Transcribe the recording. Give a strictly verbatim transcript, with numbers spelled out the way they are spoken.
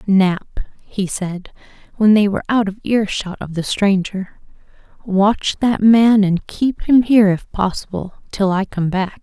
"Nap," he said, when they were out of earshot of the stranger. "Watch that man and keep him here if possible, till I come back.